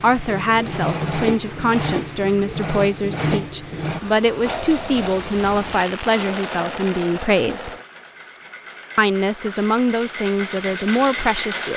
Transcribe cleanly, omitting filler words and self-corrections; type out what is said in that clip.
Arthur had felt a twinge of conscience during Mr. Poyser's speech, but it was too feeble to nullify the pleasure he felt in being praised. Kindness is among those things that are the more precious good.